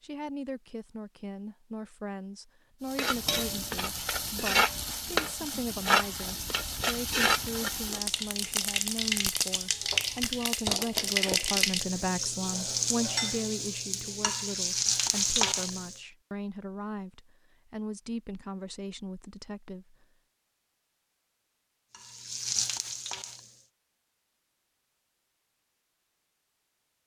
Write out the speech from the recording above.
She had neither kith nor kin, nor friends, nor even acquaintances, but, being something of a miser, Horatio Scrooge amassed money she had no need for, and dwelt in a wretched little apartment in a back slum, whence she daily issued to work little and pilfer much. Lorraine had arrived, and was deep in conversation with the detective.